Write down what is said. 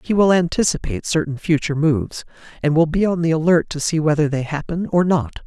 He will anticipate certain future moves, and will be on the alert to see whether they happen or not.